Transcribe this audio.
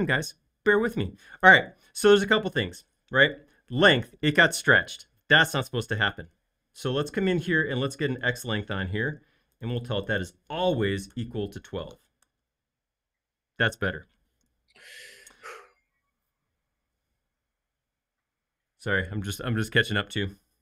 guys, bear with me. All right, so there's a couple things, right? Length, it got stretched. That's not supposed to happen. So let's come in here and let's get an X length on here, and we'll tell it that is always equal to 12. That's better. Sorry, I'm just catching up too.